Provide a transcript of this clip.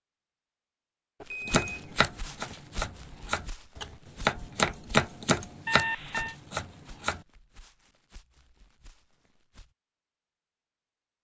(no speech)